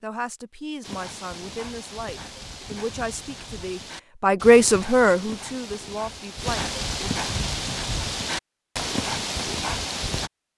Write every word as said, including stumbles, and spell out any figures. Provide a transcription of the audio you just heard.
Thou hast appeased my son within this light, in which I speak to thee, by grace of her who to this lofty flight